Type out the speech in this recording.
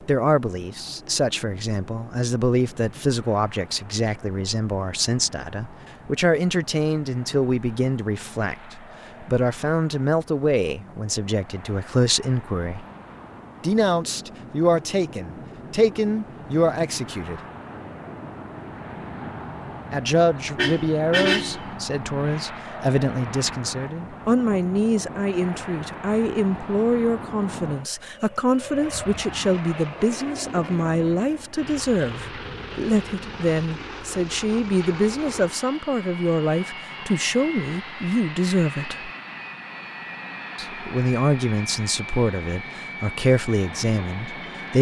There are beliefs, such for example, as the belief that physical objects exactly resemble our sense data, which are entertained until we begin to reflect, but are found to melt away when subjected to a close inquiry. Denounced, you are taken. Taken, you are executed. At Judge Ribeiro's, said Torres, evidently disconcerted. On my knees I entreat, I implore your confidence, a confidence which it shall be the business of my life to deserve. Let it then, said she, be the business of some part of your life to show me you deserve it. When the arguments in support of it are carefully examined,